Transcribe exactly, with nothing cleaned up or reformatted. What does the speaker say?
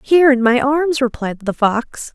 "Here in my arms," replied the fox.